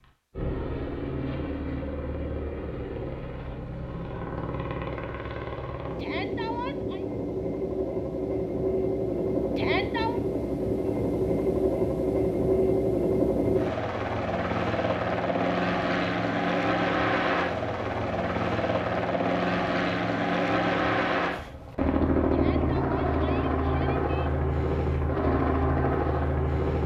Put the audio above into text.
(no speech)